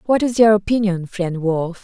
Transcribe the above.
What is your opinion, friend wolf?